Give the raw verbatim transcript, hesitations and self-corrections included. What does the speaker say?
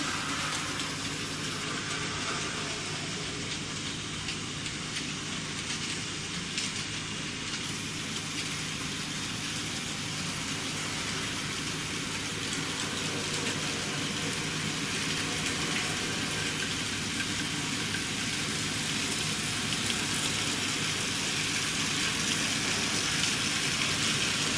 (no speech)